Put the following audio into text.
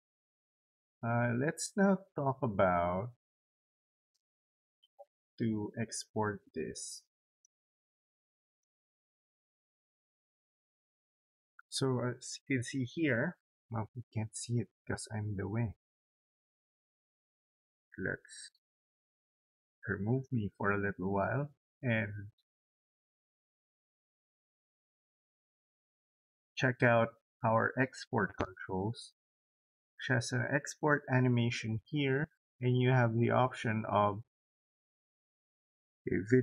Let's now talk about to export this. So as you can see here, well, we can't see it because I'm in the way. Let's remove me for a little while and check out our export controls, which has an export animation here, and you have the option of a video